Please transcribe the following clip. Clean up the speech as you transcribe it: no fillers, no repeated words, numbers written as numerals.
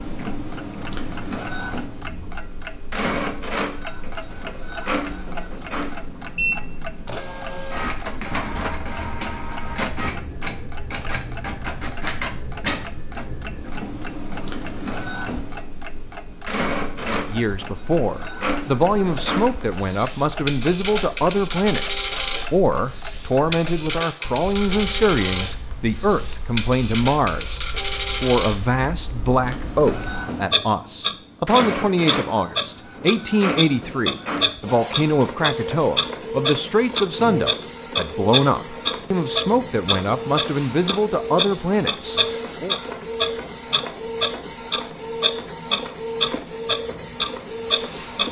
Years before, the volume of smoke that went up must have been visible to other planets, or, tormented with our crawlings and scurryings, the Earth complained to Mars, swore a vast black oath at us. Upon the 28th of August, 1883, the volcano of Krakatoa, of the Straits of Sunda, had blown up. The volume of smoke that went up must have been visible to other planets.